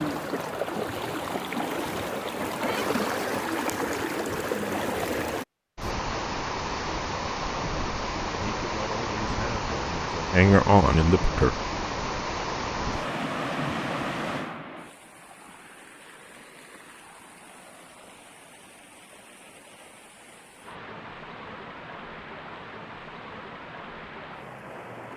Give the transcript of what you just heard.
Hanger on in the picture.